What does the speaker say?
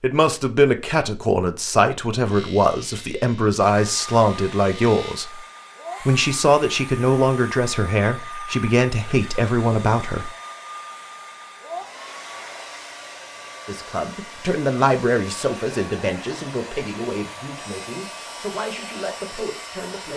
It must have been a cat-cornered sight, whatever it was, if the Emperor's eyes slanted like yours. When she saw that she could no longer dress her hair, she began to hate everyone about her. This club turned the library sofas into benches and go pegging away at bookmaking, so why should you let the poets turn the place